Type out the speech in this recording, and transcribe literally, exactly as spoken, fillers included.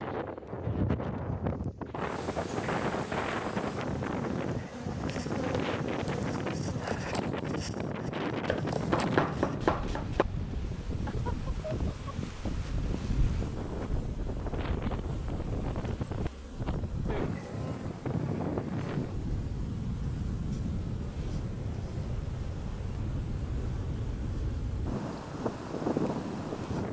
(no speech)